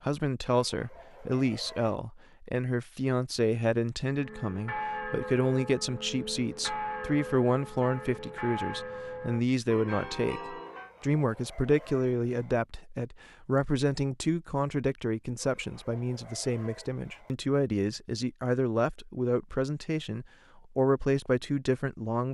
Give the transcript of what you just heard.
Husband tells her, Elise L., and her fiancé had intended coming, but could only get some cheap seats, 3 for 1 floor and 50 cruisers, and these they would not take. DreamWorks is particularly adept at representing 2 contradictory conceptions by means of the same mixed image. And 2 ideas is either left without presentation or replaced by 2 different long